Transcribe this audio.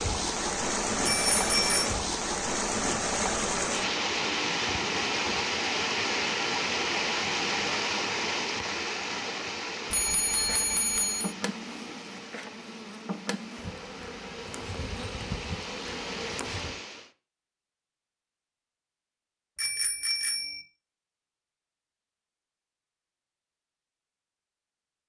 (no speech)